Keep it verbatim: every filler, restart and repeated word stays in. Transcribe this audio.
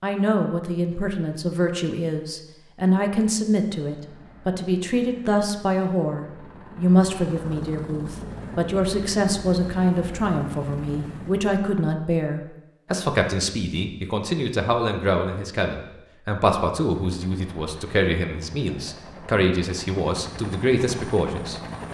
I know what the impertinence of virtue is, and I can submit to it, but to be treated thus by a whore, you must forgive me, dear Booth, but your success was a kind of triumph over me, which I could not bear. As for Captain Speedy, he continued to howl and growl in his cabin, and Passepartout, whose duty it was to carry him his meals, courageous as he was, took the greatest precautions.